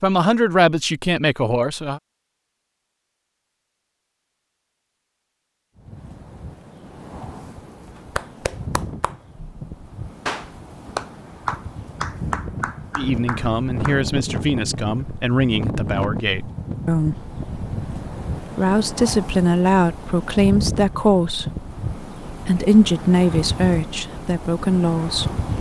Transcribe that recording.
From 100 rabbits, you can't make a horse. The evening come, and here is Mr. Venus come, and ringing at the bower gate. Roused discipline aloud proclaims their course, and injured navies urge their broken laws.